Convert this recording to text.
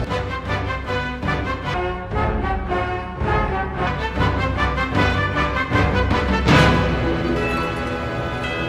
(no speech)